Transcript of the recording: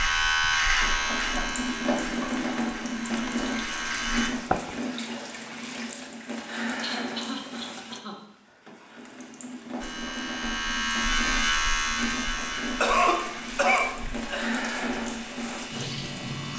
(no speech)